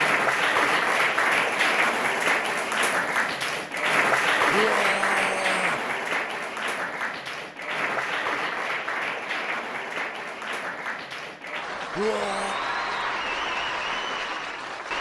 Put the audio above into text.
Whoa.